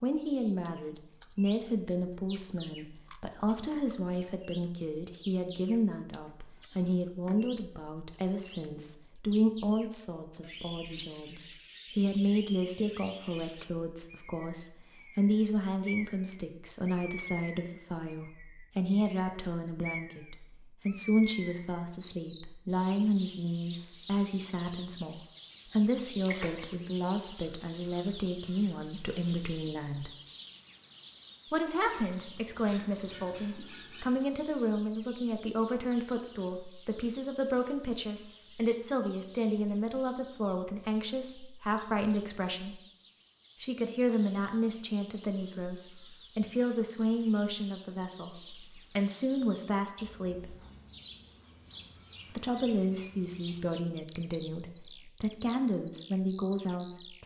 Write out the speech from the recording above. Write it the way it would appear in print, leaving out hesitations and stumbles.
When he had married, Ned had been a postman, but after his wife had been killed he had given that up, and he had wandered about ever since, doing all sorts of odd jobs. He had made Liz take off her wet clothes, of course, and these were hanging from sticks on either side of the fire, and he had wrapped her in a blanket, and soon she was fast asleep, lying on his knees as he sat and smoked. And this here bit is the last bit as I'll ever take anyone to In-Between Land. "What has happened?" exclaimed Mrs. Fulton, coming into the room and looking at the overturned footstool, the pieces of the broken pitcher, and at Sylvia standing in the middle of the floor with an anxious, half-frightened expression. She could hear the monotonous chant of the negroes, and feel the swaying motion of the vessel, and soon was fast asleep. "The trouble is, you see," Birdie Ned continued, "that candles, when they goes out,